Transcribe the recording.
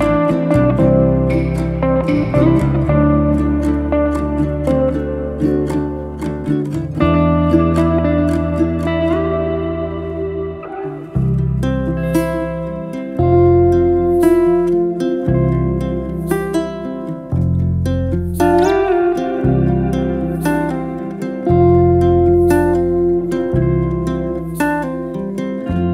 (no speech)